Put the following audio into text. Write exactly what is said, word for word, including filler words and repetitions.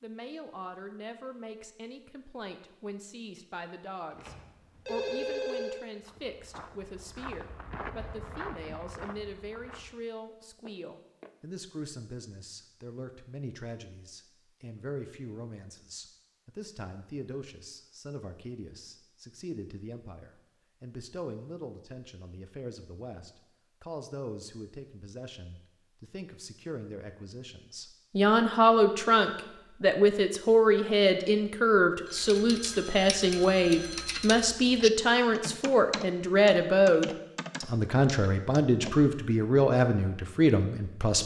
The male otter never makes any complaint when seized by the dogs, or even when transfixed with a spear, but the females emit a very shrill squeal. In this gruesome business, there lurked many tragedies, and very few romances. At this time, Theodosius, son of Arcadius, succeeded to the empire, and bestowing little attention on the affairs of the West, caused those who had taken possession to think of securing their acquisitions. Yon hollow trunk, that with its hoary head incurved salutes the passing wave, must be the tyrant's fort and dread abode. On the contrary, bondage proved to be a real avenue to freedom and prosperity.